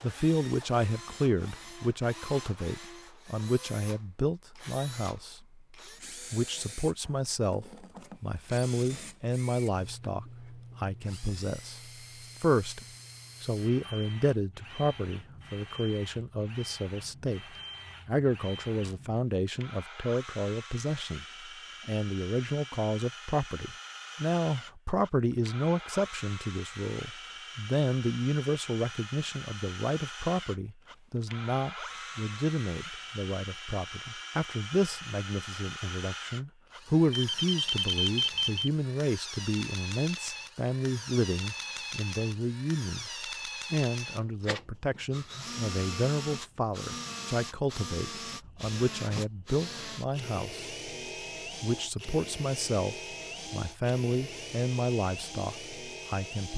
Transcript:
The field which I have cleared, which I cultivate, on which I have built my house, which supports myself, my family, and my livestock, I can possess. First, so we are indebted to property for the creation of the civil state. Agriculture was the foundation of territorial possession and the original cause of property. Now, property is no exception to this rule. Then the universal recognition of the right of property does not legitimate the right of property. After this magnificent introduction, who would refuse to believe the human race to be an immense family living in daily union, and under the protection of a venerable Father, which I cultivate, on which I have built my house, which supports myself, my family, and my livestock, I can